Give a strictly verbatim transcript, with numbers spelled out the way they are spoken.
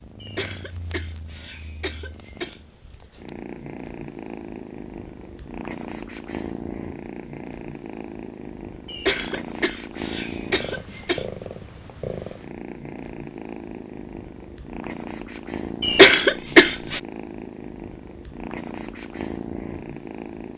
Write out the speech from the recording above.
(no speech)